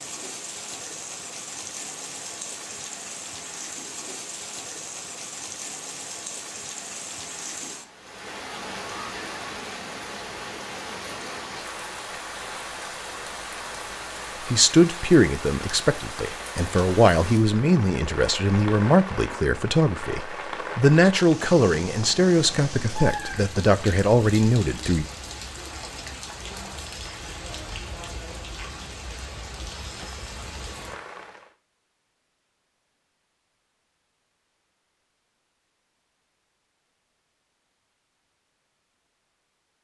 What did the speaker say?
He stood peering at them expectantly, and for a while he was mainly interested in the remarkably clear photography, the natural coloring and stereoscopic effect that the doctor had already noted through.